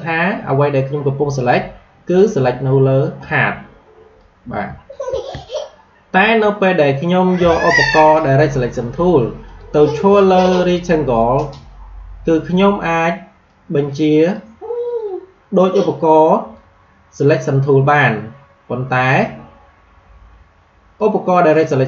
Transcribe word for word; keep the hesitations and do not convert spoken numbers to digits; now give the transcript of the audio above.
thá ở quay để trong cái phong select cứ select nô lơ hạt bạn tay nó pe để khi nhôm vô opco direct selection tool từ chua lơ rectangle từ khi nhôm ai bên chia đôi opco selection tool bàn còn tái opco direct selection